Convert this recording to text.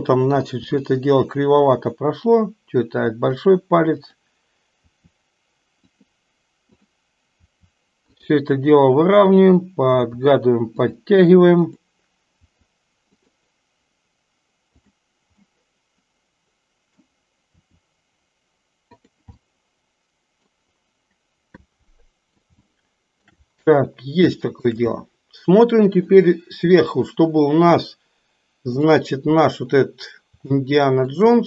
Там, значит, все это дело кривовато прошло. Что-то большой палец. Все это дело выравниваем, подгадываем, подтягиваем. Так, есть такое дело. Смотрим теперь сверху, чтобы у нас, значит, наш вот этот Индиана Джонс